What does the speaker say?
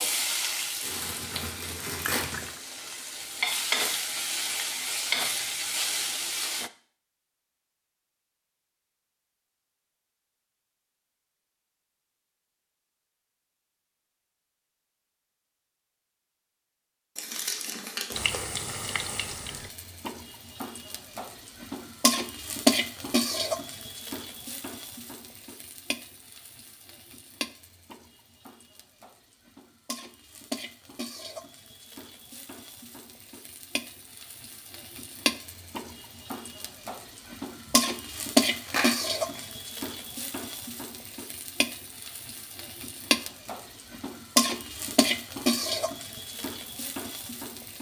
(no speech)